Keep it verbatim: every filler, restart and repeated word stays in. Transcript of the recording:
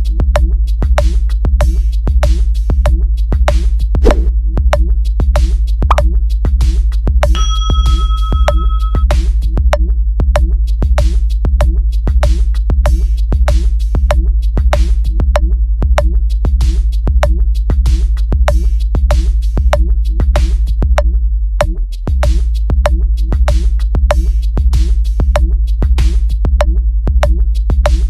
(no speech)